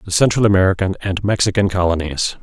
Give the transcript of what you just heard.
the Central American and Mexican colonies.